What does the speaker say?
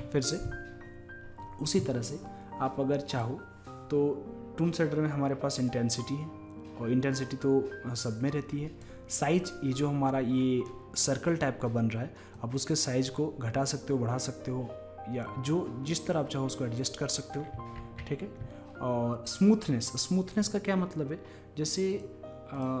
फिर से उसी तरह से आप अगर चाहो तो टून शेडर में हमारे पास इंटेंसिटी है, और इंटेंसिटी तो सब में रहती है। साइज, ये जो हमारा ये सर्कल टाइप का बन रहा है, आप उसके साइज़ को घटा सकते हो, बढ़ा सकते हो, या जो जिस तरह आप चाहो उसको एडजस्ट कर सकते हो, ठीक है। और स्मूथनेस का क्या मतलब है, जैसे